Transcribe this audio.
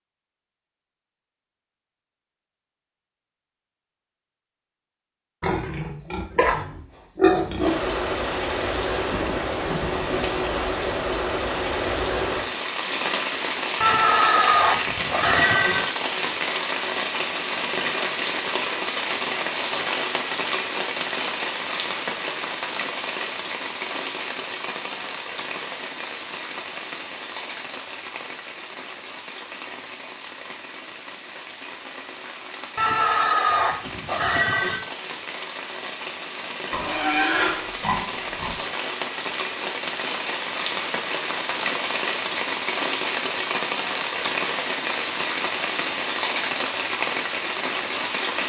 (no speech)